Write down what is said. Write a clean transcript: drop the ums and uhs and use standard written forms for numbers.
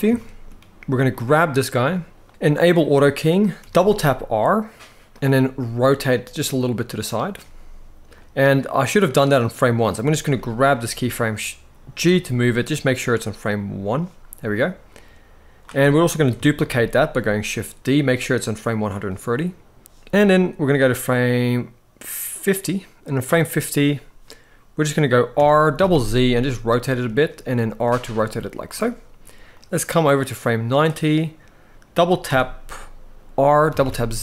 We're going to grab this guy, enable auto keying, double tap R, and then rotate just a little bit to the side. And I should have done that on frame 1. So I'm just going to grab this keyframe, G to move it, just make sure it's on frame 1. There we go. And we're also going to duplicate that by going Shift D, make sure it's on frame 130. And then we're going to go to frame 50. And in frame 50, we're just going to go R, double Z, and just rotate it a bit, and then R to rotate it like so. Let's come over to frame 90, double tap R, double tap Z.